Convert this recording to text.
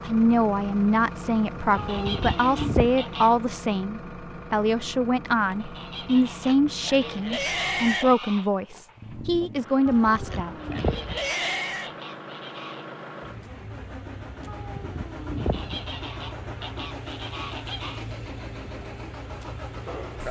I know I am not saying it properly, but I'll say it all the same, Alyosha went on, in the same shaking and broken voice. He is going to Moscow.